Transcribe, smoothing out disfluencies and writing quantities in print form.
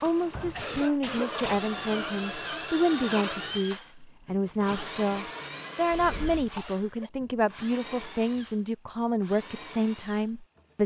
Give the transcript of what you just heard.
Almost as soon as Mr. Evans went in, the wind began to cease, and it was now still. There are not many people who can think about beautiful things and do common work at the same time.